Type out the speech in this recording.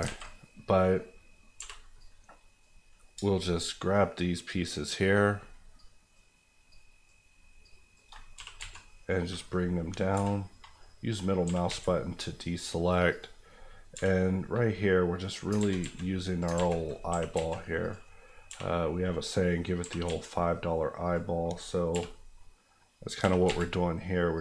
but we'll just grab these pieces here and just bring them down. Use middle mouse button to deselect. And right here, we're just really using our old eyeball here. We have a saying, give it the old $5 eyeball. So that's kind of what we're doing here.